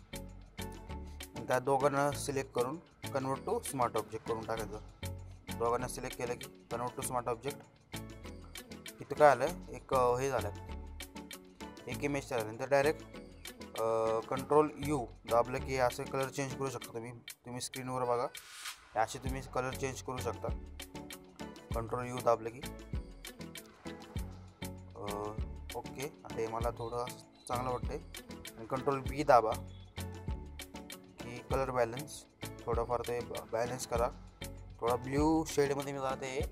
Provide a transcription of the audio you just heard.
त्या दोघांना सिलेक्ट करून कन्वर्ट टू स्मार्ट ऑब्जेक्ट करून टाकायचं। दोघांना सिलेक्ट केलं की कन्वर्ट टू स्मार्ट ऑब्जेक्ट। इथं काय आलं, एक हे झालं, एक इमेज तयार झाली। तर डायरेक्ट कंट्रोल यू दाबलं की असं कलर चेंज करू शकता तुम्ही स्क्रीनवर बघा, असे तुम्ही कलर चेंज करू शकता। कंट्रोल यू दाबलं की ओके। आता हे मला थोडं चांगलं वाटतंय। आणि कंट्रोल बी दाबा की कलर बॅलन्स थोडंफार ते बॅलन्स करा। थोडा ब्ल्यू शेडमध्ये मी जरा ते